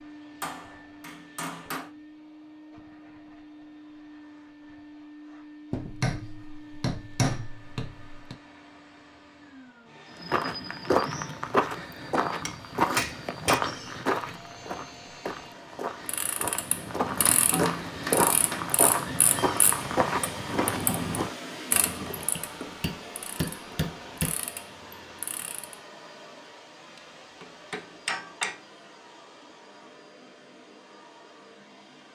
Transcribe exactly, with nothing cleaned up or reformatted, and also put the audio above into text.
(no speech)